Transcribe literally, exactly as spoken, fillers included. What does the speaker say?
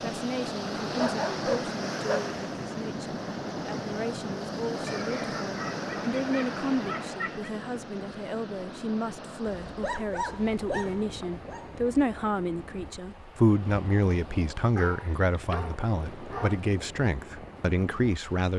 Fascination is an interview alternate joy with its nature. Admiration is all she lived for, and even in a convict ship with her husband at her elbow, she must flirt or perish of mental inanition. There was no harm in the creature. Food not merely appeased hunger and gratified the palate, but it gave strength, but increase rather